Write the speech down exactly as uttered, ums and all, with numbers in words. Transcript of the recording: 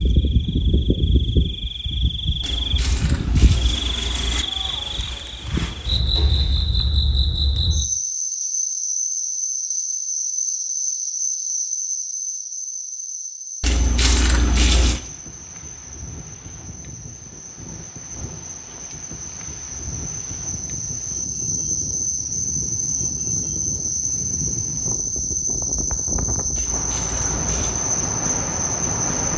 (no speech)